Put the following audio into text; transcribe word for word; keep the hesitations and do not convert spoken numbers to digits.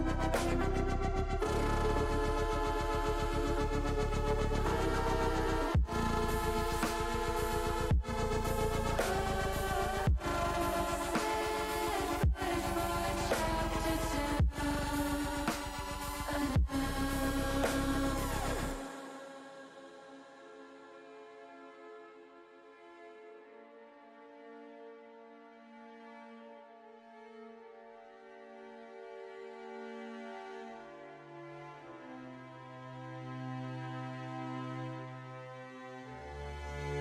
(no speech)